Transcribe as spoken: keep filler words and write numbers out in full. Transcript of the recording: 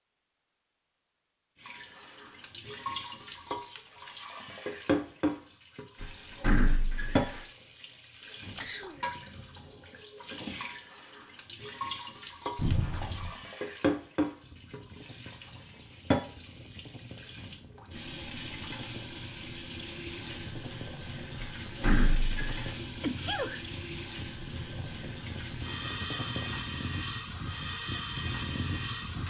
Achoo!